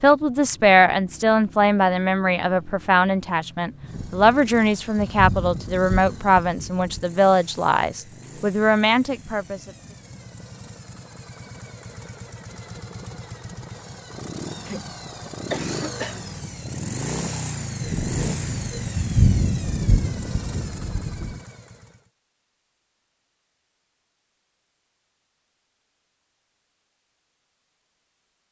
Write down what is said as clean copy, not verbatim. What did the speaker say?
Filled with despair and still inflamed by the memory of a profound attachment, the lover journeys from the capital to the remote province in which the village lies, with the romantic purpose of...